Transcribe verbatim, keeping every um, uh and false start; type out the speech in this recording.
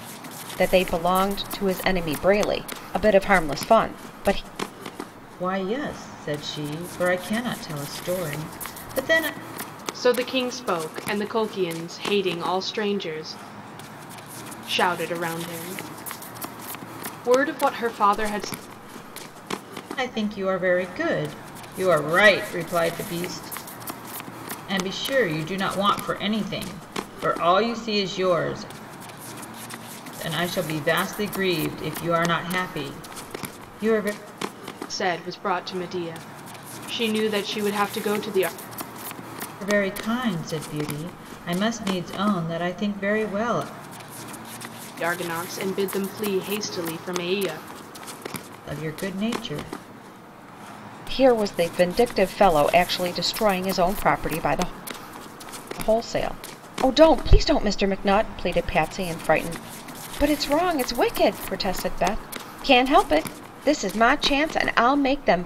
that they belonged to his enemy Braley, a bit of harmless fun, but he... Why, yes, said she, for I cannot tell a story. But then I... So the king spoke, and the Colchians, hating all strangers, shouted around him. Word of what her father had... I think you are very good. You are right, replied the beast. And be sure you do not want for anything, for all you see is yours, and I shall be vastly grieved if you are not happy. You are very... said was brought to Medea. She knew that she would have to go to the... Very kind, said Beauty. I must needs own that I think very well the Argonauts, and bid them flee hastily from Aea. Of your good nature. Here was the vindictive fellow actually destroying his own property by the wholesale. Oh, don't, please don't, Mister McNutt, pleaded Patsy and frightened. But it's wrong, it's wicked, protested Beth. Can't help it. This is my chance, and I'll make them